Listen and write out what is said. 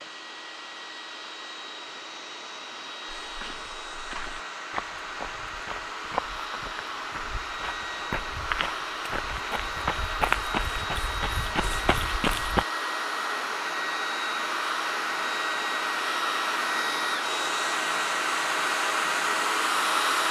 (no speech)